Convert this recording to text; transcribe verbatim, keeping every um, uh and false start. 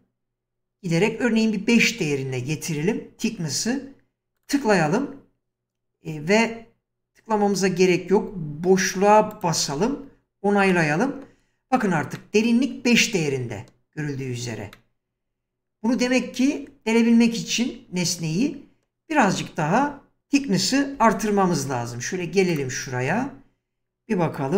giderek örneğin bir beş değerine getirelim. Thickness'ı tıklayalım e, ve tıklamamıza gerek yok. Boşluğa basalım. Onaylayalım. Bakın artık derinlik beş değerinde görüldüğü üzere. Bunu demek ki delebilmek için nesneyi birazcık daha thickness'ı artırmamız lazım. Şöyle gelelim şuraya. Bir bakalım.